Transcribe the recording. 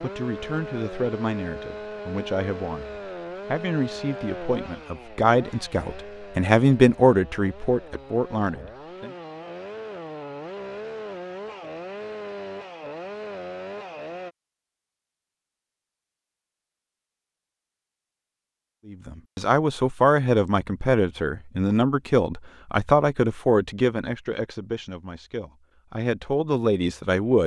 but to return to the thread of my narrative, from which I have wandered. Having received the appointment of guide and scout, and having been ordered to report at Fort Larned, leave them. As I was so far ahead of my competitor in the number killed, I thought I could afford to give an extra exhibition of my skill. I had told the ladies that I would,